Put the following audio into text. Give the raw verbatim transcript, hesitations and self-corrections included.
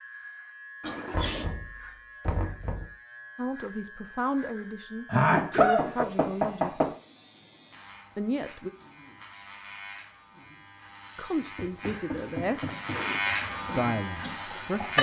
Out of his profound erudition, full of practical logic, and yet with constant visitor there. Silence.